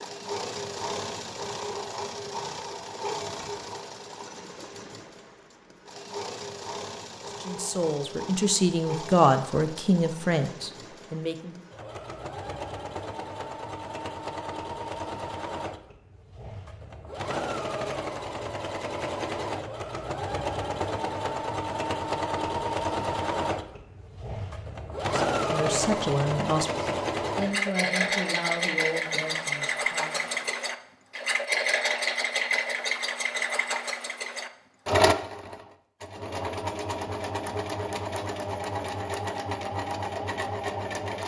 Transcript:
Souls were interceding with God for a king of France and making their secular and hospital.